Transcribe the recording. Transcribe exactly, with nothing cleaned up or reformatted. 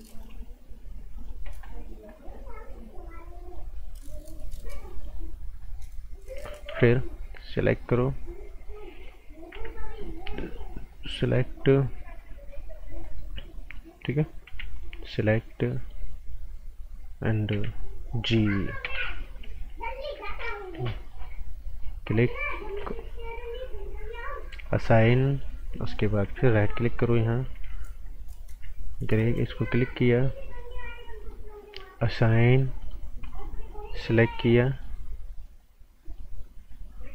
फिर सिलेक्ट करो, सिलेक्ट, ठीक है, select and ji, click, assign, उसके बाद फिर राइट क्लिक करो, यहाँ ग्रेग, इसको क्लिक किया, असाइन, सिलेक्ट किया,